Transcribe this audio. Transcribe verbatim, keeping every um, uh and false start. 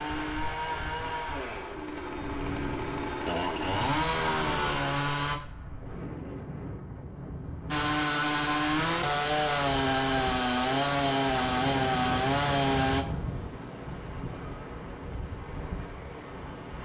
(no speech)